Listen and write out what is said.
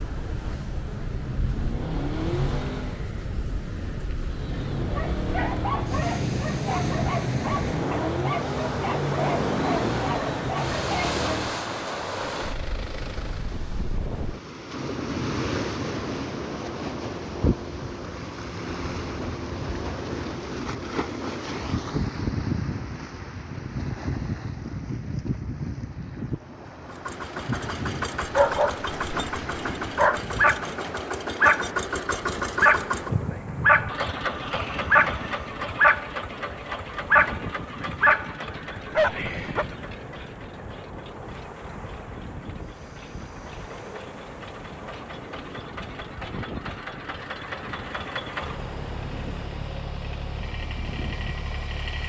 (no speech)